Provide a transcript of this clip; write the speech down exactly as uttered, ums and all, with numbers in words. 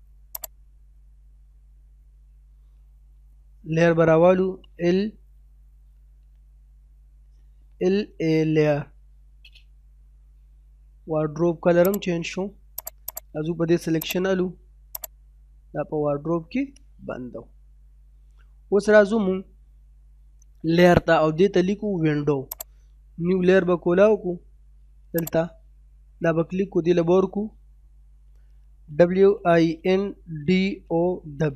लेयर براوالو ال ال ا लेयर واردروب کلر هم چینج شو ازو په دې سلیکشن الو دا په واردروب کې بندو اوس راځو مون लेयर ته او دې ته لیکو وینډو نیو लेयर به کولاو کو دلته دا به کلیک کو دی لبور کو W I N D O W